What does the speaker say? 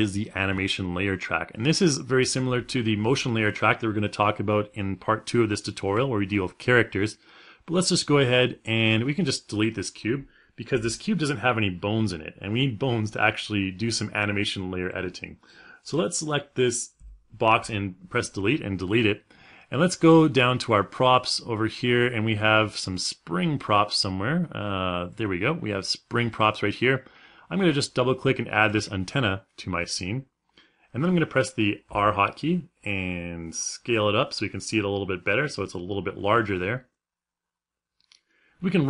is the animation layer track. And this is very similar to the motion layer track that we're going to talk about in part 2 of this tutorial where we deal with characters. But let's just go ahead and we can just delete this cube because this cube doesn't have any bones in it. And we need bones to actually do some animation layer editing. So let's select this box and press delete and delete it. And let's go down to our props over here, and we have some spring props somewhere. There we go. We have spring props right here. I'm going to just double click and add this antenna to my scene. And then I'm going to press the R hotkey and scale it up so we can see it a little bit better, so it's a little bit larger there. We can